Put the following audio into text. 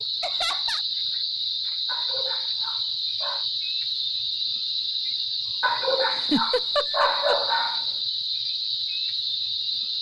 (no speech)